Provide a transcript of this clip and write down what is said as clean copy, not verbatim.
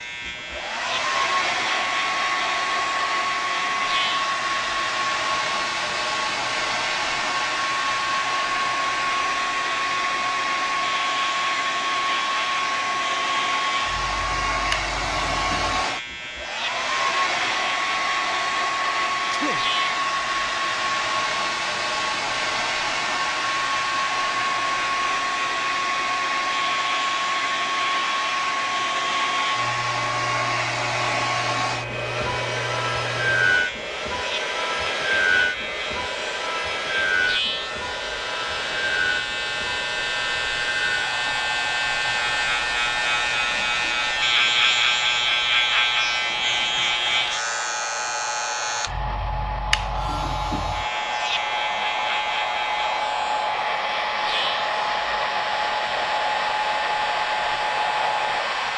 (no speech)